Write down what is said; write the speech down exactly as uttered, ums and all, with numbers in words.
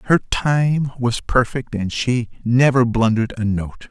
Her time was perfect, and she never blundered a note.